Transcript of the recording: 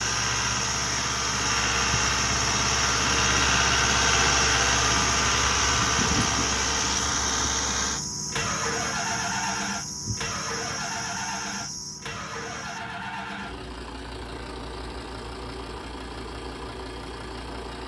(no speech)